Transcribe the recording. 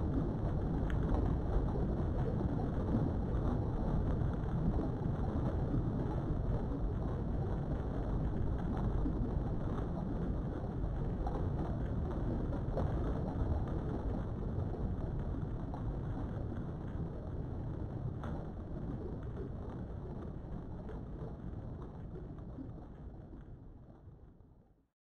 (no speech)